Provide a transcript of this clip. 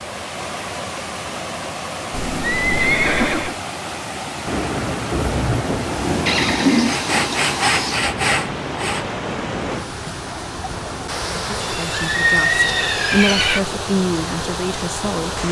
And that I perfectly knew how to read her soul from